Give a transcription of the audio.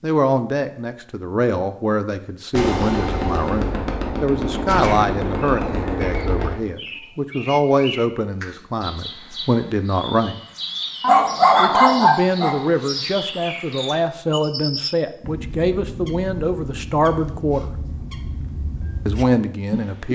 They were on deck next to the rail, where they could see the windows of my room. There was a skylight in the hurricane deck overhead, which was always open in this climate when it did not rain. We turned the bend of the river just after the last sail had been set, which gave us the wind over the starboard quarter. It was wind again and appeared